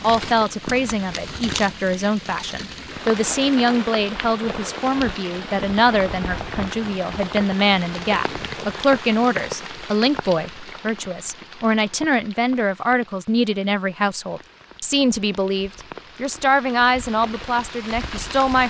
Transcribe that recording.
All fell to praising of it, each after his own fashion, though the same young blade held with his former view that another than her conjugio had been the man in the gap, a clerk in orders, a link boy, virtuous, or an itinerant vendor of articles needed in every household. Seen to be believed. Your starving eyes and all beplastered neck, you stole my